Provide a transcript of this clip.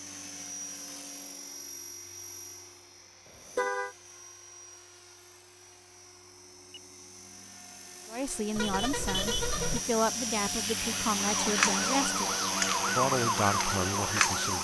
Gloriously in the autumn sun, to fill up the gap of the two comrades who had been arrested. Following Don Carlo, what he considered